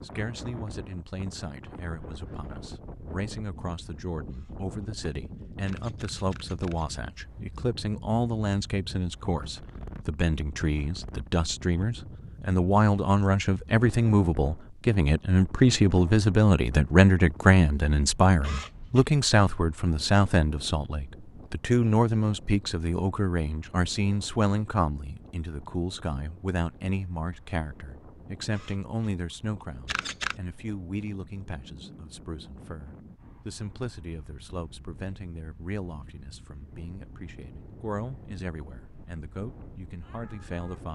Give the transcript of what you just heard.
Scarcely was it in plain sight ere it was upon us, racing across the Jordan, over the city, and up the slopes of the Wasatch, eclipsing all the landscapes in its course, the bending trees, the dust streamers, and the wild onrush of everything movable, giving it an appreciable visibility that rendered it grand and inspiring. Looking southward from the south end of Salt Lake, the two northernmost peaks of the Oquirrh Range are seen swelling calmly into the cool sky without any marked character, excepting only their snow crowns and a few weedy-looking patches of spruce and fir, the simplicity of their slopes preventing their real loftiness from being appreciated. Squirrel is everywhere, and the goat you can hardly fail to find.